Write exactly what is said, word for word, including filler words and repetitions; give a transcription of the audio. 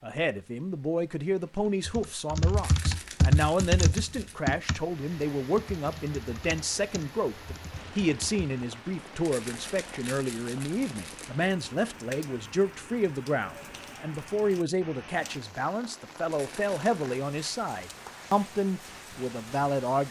Ahead of him, the boy could hear the pony's hoofs on the rocks, and now and then a distant crash told him they were working up into the dense second growth that he had seen in his brief tour of inspection earlier in the evening. The man's left leg was jerked free of the ground, and before he was able to catch his balance, the fellow fell heavily on his side. Compton, with a valid argument